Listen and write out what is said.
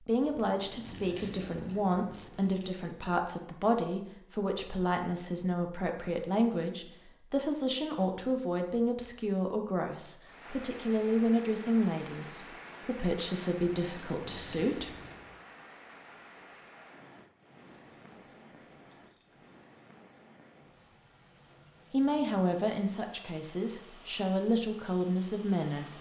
Being obliged to speak of different wants, and of different parts of the body, for which politeness has no appropriate language, the physician ought to avoid being obscure or gross, particularly when addressing ladies. The purchaser be difficult to suit. He may, however, in such cases, show a little coldness of manner,